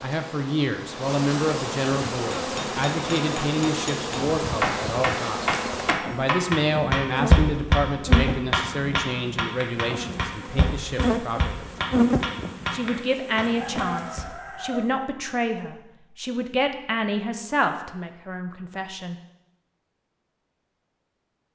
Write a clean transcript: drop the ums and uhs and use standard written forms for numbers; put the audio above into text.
I have for years, while a member of the General Board, advocated painting the ship's war color at all times. And by this mail, I am asking the department to make the necessary change in the regulations and paint the ship properly. She would give Annie a chance. She would not betray her. She would get Annie herself to make her own confession.